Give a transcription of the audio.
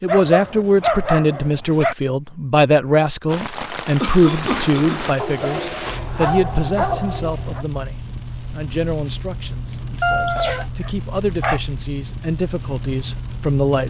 It was afterwards pretended to Mr. Wickfield, by that rascal, and proved, too, by figures, that he had possessed himself of the money, on general instructions, he said, to keep other deficiencies and difficulties from the light.